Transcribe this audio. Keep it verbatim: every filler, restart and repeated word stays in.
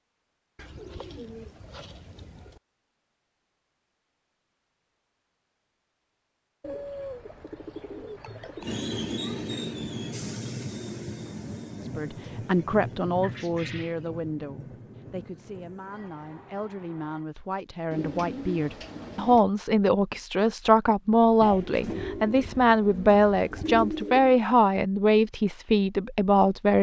And crept on all fours near the window. They could see a man now, an elderly man with white hair and a white beard. Hans in the orchestra struck up more loudly, and this man with bare legs jumped very high and waved his feet about very